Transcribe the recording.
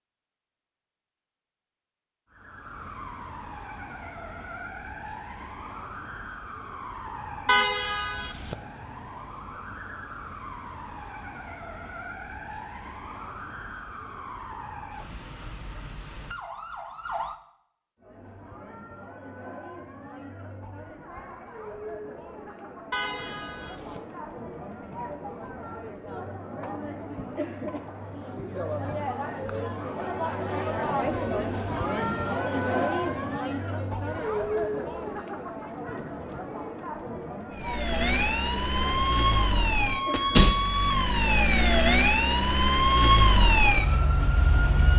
(no speech)